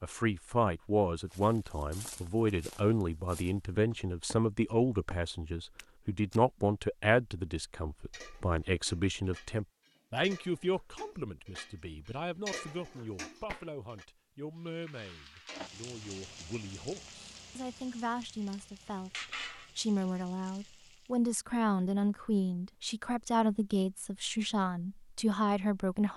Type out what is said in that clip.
A free fight was, at one time, avoided only by the intervention of some of the older passengers who did not want to add to the discomfort by an exhibition of temper. Thank you for your compliment, Mr. B, but I have not forgotten your buffalo hunt, your mermaid, nor your woolly horse. As I think Vashti must have felt, she murmured aloud, when discrowned and unqueened, she crept out of the gates of Shushan to hide her broken